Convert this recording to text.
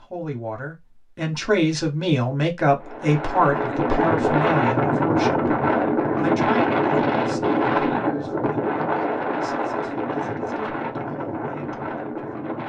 holy water, and trays of meal make up a part of the paraphernalia of worship. I try to recognize some of the prayers, but in my process, it's difficult to hold a way of